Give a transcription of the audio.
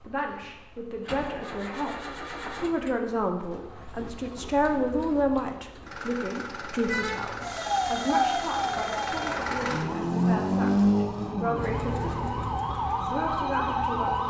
vanish with the dread at their head, followed her example, and stood staring with all their might, looking, truth to tell, as much struck by the sudden appearance of the fair sound, rather inconsistent, so as to that